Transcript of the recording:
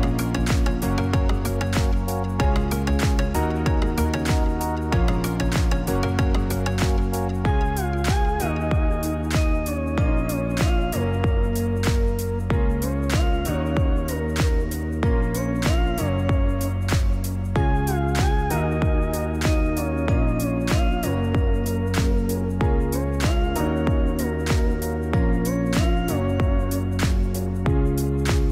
(no speech)